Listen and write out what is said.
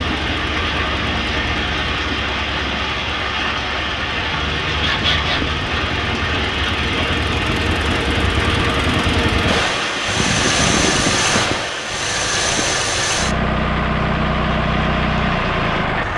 (no speech)